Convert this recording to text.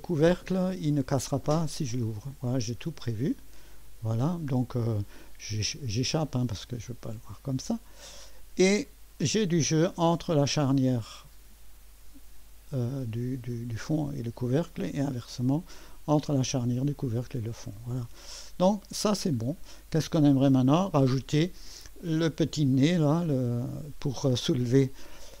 Le couvercle, il ne cassera pas si je l'ouvre. Voilà, j'ai tout prévu. Voilà, donc j'échappe hein, parce que je ne veux pas le voir comme ça. Et j'ai du jeu entre la charnière du fond et le couvercle, et inversement entre la charnière du couvercle et le fond. Voilà. Donc ça c'est bon. Qu'est-ce qu'on aimerait maintenant? Rajouter le petit nez là pour soulever